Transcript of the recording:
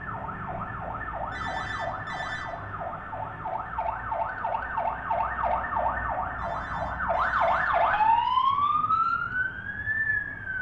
(no speech)